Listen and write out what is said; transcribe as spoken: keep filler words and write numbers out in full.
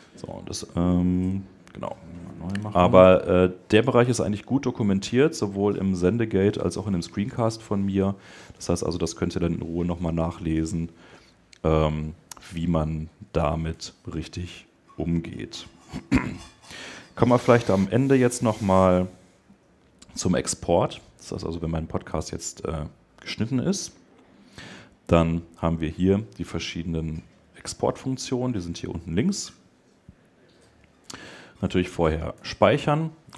So, das, ähm, genau. Aber äh, der Bereich ist eigentlich gut dokumentiert, sowohl im Sendegate als auch in dem Screencast von mir. Das heißt also, das könnt ihr dann in Ruhe nochmal nachlesen, ähm, wie man damit richtig umgeht. Kommen wir vielleicht am Ende jetzt nochmal zum Export. Das heißt also, wenn mein Podcast jetzt äh, geschnitten ist, dann haben wir hier die verschiedenen Exportfunktionen, die sind hier unten links. Natürlich vorher speichern.